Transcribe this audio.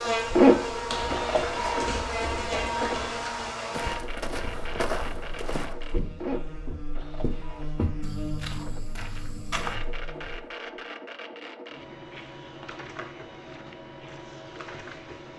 (no speech)